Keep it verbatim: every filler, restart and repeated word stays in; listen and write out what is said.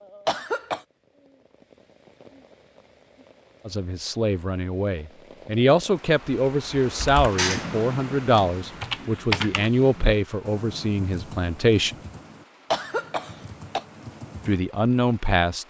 of his slave running away, and he also kept the overseer's salary of four hundred dollars, which was the annual pay for overseeing his plantation. Through the unknown past,